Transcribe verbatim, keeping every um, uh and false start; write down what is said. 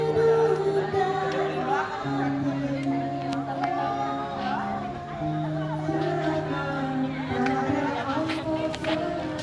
(no speech)